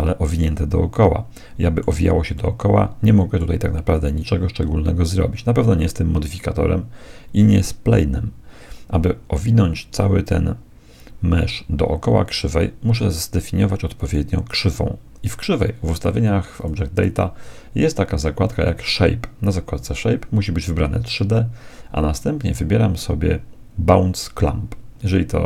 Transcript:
ale owinięte dookoła. I aby owijało się dookoła, nie mogę tutaj tak naprawdę niczego szczególnego zrobić. Na pewno nie jestem modyfikatorem i nie splanem. Aby owinąć cały ten mesh dookoła krzywej, muszę zdefiniować odpowiednio krzywą. I w krzywej, w ustawieniach w Object Data jest taka zakładka jak Shape. Na zakładce Shape musi być wybrane 3D, a następnie wybieram sobie Bounce Clamp. Jeżeli to